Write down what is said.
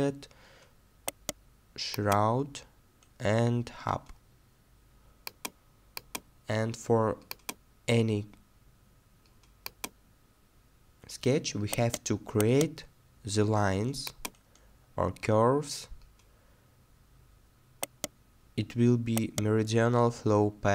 shroud and hub. And for any sketch we have to create the lines or curves. It will be meridional flow path.